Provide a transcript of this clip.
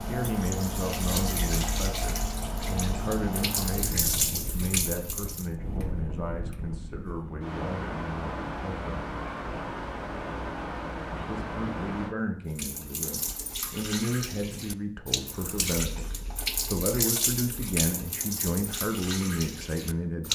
Here he made himself known to the inspector and imparted information which made that personage open his eyes considerably wider than what he At this point, Lady Byrne came into the room, and the news had to be retold for her benefit. The letter was produced again, and she joined heartily in the excitement it had